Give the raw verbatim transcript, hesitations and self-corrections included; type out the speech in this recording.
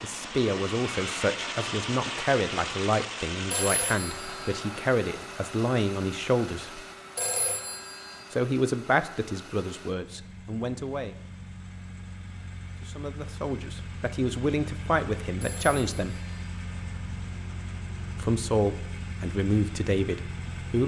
The spear was also such as was not carried like a light thing in his right hand, but he carried it as lying on his shoulders. So he was abashed at his brother's words, and went away to some of the soldiers that he was willing to fight with him that challenged them from Saul, and removed to David,